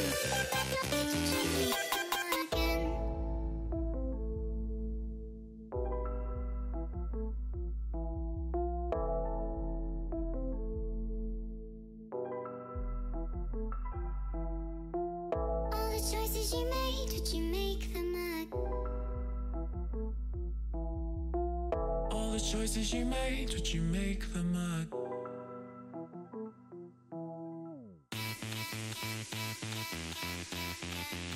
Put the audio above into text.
Choices you made, did you make them again? All the choices you made, did you make them again?